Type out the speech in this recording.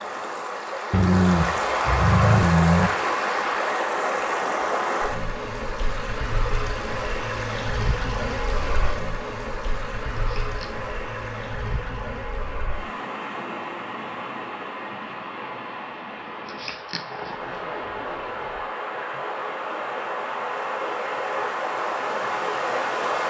(no speech)